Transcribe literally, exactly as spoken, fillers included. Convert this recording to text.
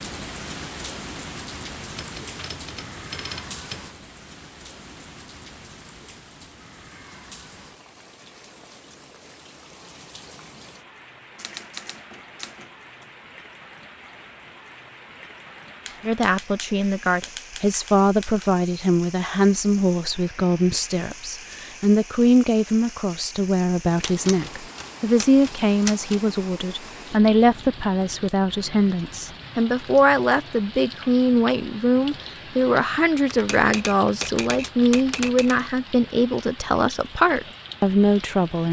Near the apple tree in the garden, his father provided him with a handsome horse with golden stirrups, and the queen gave him a cross to wear about his neck. The vizier came as he was ordered, and they left the palace without attendants. And before I left the big clean white room, there were hundreds of rag dolls, so like me, you would not have been able to tell us apart. Have no trouble